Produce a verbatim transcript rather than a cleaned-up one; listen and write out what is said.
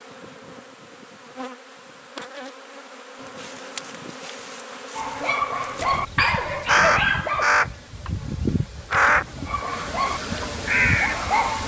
(no speech)